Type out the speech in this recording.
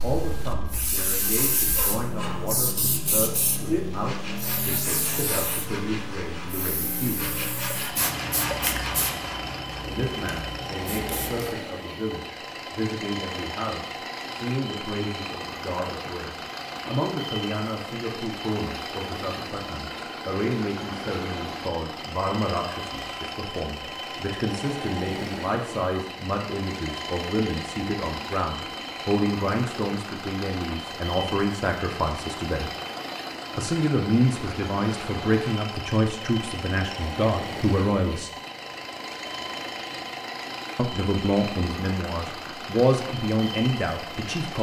All the time they are engaged in drawing up water from the earth, split out, which they spit up to produce rain heat. In this manner, they make the surface of the village, visiting every house, singing the praises of the God of rain. Among the Kalyana Singapore Purnas of Visakhapatnam, a rain-making ceremony called Varma Rakshasi is performed, which consists in making life-size mud images of women seated on the ground, holding grindstones between their knees and offering sacrifices to them. A singular means was devised for breaking up the choice troops of the National Guard, who were royalists. De Vaublanc, in his memoirs, was, beyond any doubt, the chief